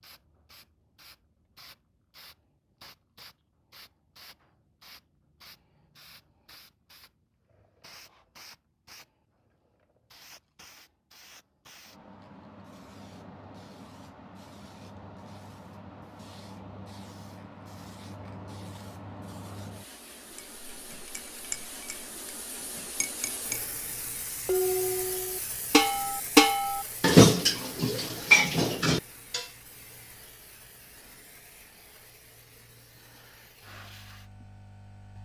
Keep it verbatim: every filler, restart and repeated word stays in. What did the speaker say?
(no speech)